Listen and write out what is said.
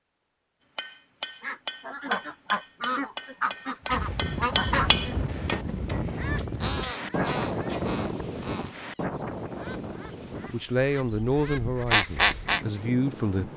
which lay on the northern horizon as viewed from the